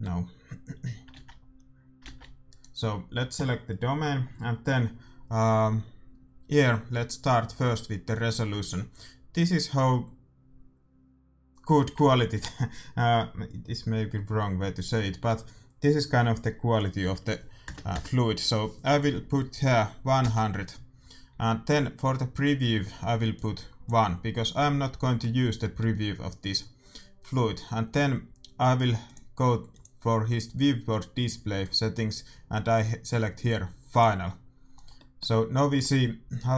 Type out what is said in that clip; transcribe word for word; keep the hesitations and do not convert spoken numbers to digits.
No. So let's select the domain, and then um, here let's start first with the resolution. This is how good quality, uh, this may be the wrong way to say it, but this is kind of the quality of the uh, fluid. So I will put here one hundred, and then for the preview I will put one, because I'm not going to use the preview of this fluid. And then I will go for his viewport display settings, and I select here final. So now we see how